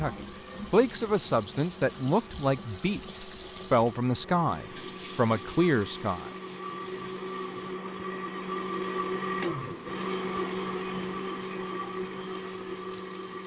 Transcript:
Kentucky. Flakes of a substance that looked like beef fell from the sky, from a clear sky.